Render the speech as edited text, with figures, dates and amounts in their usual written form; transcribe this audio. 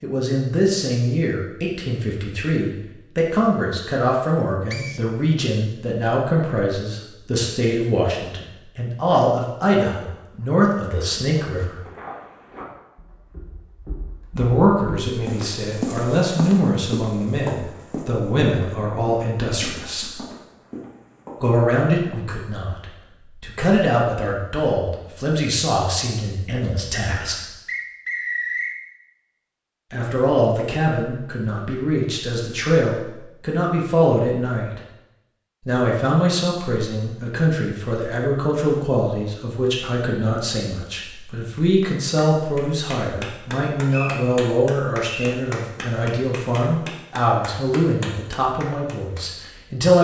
It was in this same year, 1853, that Congress cut off from Oregon the region that now comprises the state of Washington, and all of Idaho, north of the Snake River. The workers, it may be said, are less numerous among the men. The women are all industrious. Go around it we could not. To cut it out with our dulled, flimsy saw seemed an endless task. After all, the cabin could not be reached, as the trail could not be followed at night. Now I found myself praising a country for the agricultural qualities of which I could not say much. But if we could sell produce higher, might we not well lower our standard of an ideal farm? I was hallooing at the top of my voice until I